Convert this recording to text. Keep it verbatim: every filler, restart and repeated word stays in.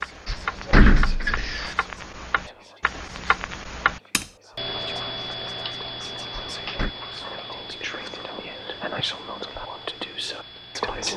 And I shall not allow him to do so.